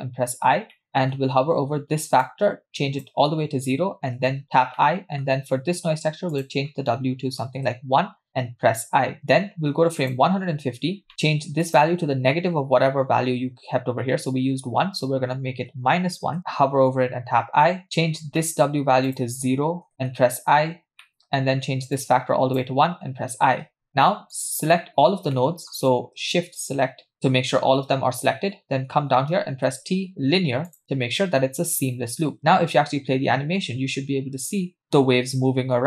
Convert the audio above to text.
and press I, and we'll hover over this factor, change it all the way to 0, and then tap I, and then for this noise texture, we'll change the W to something like 1 and press I. Then we'll go to frame 150, change this value to the negative of whatever value you kept over here. So we used 1, so we're going to make it -1, hover over it and tap I, change this W value to 0 and press I, and then change this factor all the way to 1 and press I. Now select all of the nodes, so shift select to make sure all of them are selected, then come down here and press T linear to make sure that it's a seamless loop. Now if you actually play the animation, you should be able to see the waves moving around.